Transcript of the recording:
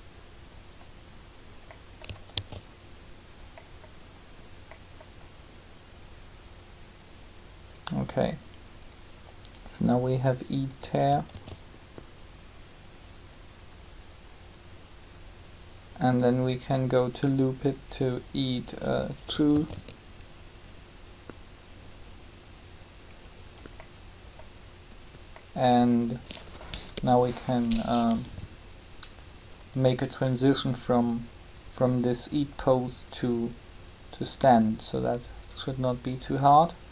Okay, so now we have etare, and then we can go to loop it to eat true. And now we can make a transition from this eat pose to stand, so that should not be too hard.